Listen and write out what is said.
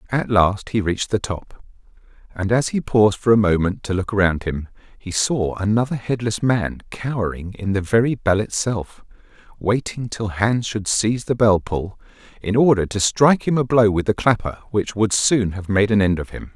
At last he reached the top, and as he paused for a moment to look around him, he saw another headless man cowering in the very bell itself, waiting till Hans should seize the bell pull, in order to strike him a blow with the clapper which would soon have made an end of him.